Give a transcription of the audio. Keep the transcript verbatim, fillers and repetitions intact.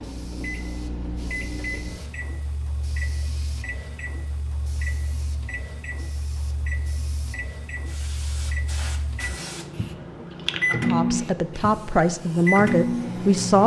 At the top price of the market, we saw